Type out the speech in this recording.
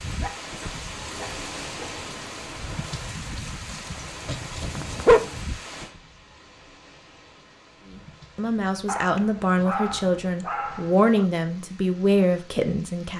Emma Mouse was out in the barn with her children, warning them to beware of kittens and cats.